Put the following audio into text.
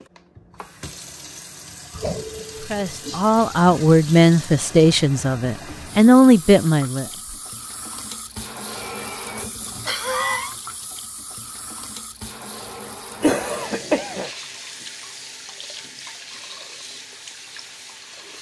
Pressed all outward manifestations of it, and only bit my lip.